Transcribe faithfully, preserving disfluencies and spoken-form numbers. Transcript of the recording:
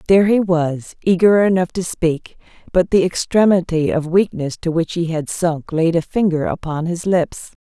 There he was, eager enough to speak, but the extremity of weakness to which he had sunk laid a finger upon his lips.